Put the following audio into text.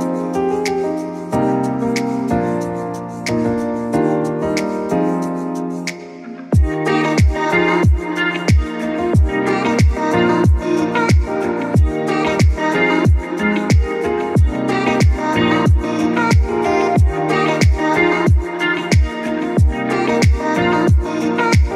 (no speech)